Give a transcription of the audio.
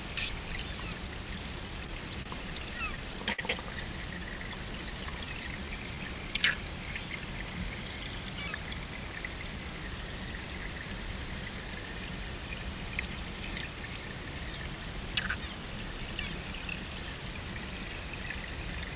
(no speech)